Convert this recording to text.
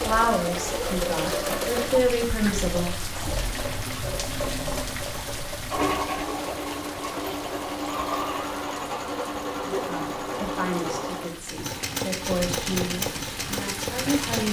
flowers he got. They're very reproducible. The finest you could see. They're for you. Let me tell you